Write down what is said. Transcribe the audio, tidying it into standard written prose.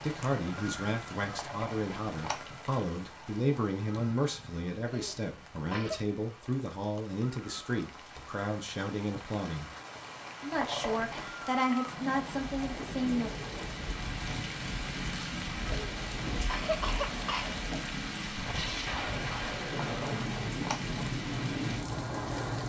Dick Hardy, whose wrath waxed hotter and hotter, followed, belabouring him unmercifully at every step, around the table, through the hall, and into the street, the crowd shouting and applauding. I'm not sure that I have not something of the same note.